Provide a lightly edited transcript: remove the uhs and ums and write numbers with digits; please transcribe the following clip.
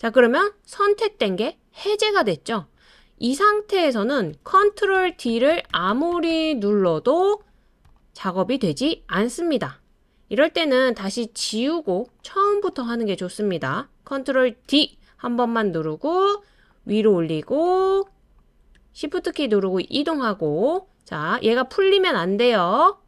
자, 그러면 선택된 게 해제가 됐죠. 이 상태에서는 컨트롤 D를 아무리 눌러도 작업이 되지 않습니다. 이럴 때는 다시 지우고 처음부터 하는 게 좋습니다. 컨트롤 D 한 번만 누르고 위로 올리고 Shift 키 누르고 이동하고, 자, 얘가 풀리면 안 돼요.